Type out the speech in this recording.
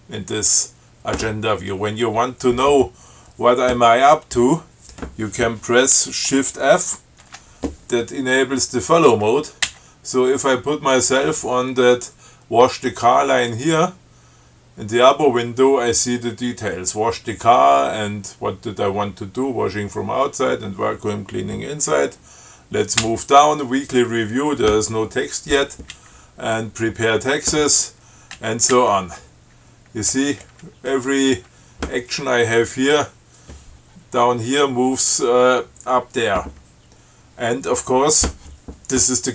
in this agenda view. When you want to know what am I up to, you can press Shift F. That enables the follow mode. So if I put myself on that wash the car line here, in the upper window I see the details. Wash the car, and what did I want to do? Washing from outside and vacuum cleaning inside. Let's move down. Weekly review, there is no text yet. And prepare taxes, and so on. You see, every action I have here, down here, moves up there. And of course, this is the